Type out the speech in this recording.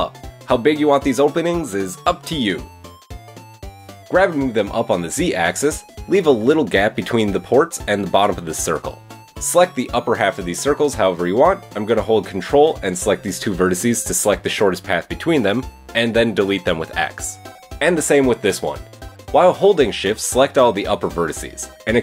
How big you want these openings is up to you. Grabbing them up on the Z-axis, leave a little gap between the ports and the bottom of the circle. Select the upper half of these circles however you want. I'm going to hold Control and select these two vertices to select the shortest path between them, and then delete them with X. And the same with this one. While holding Shift, select all the upper vertices, and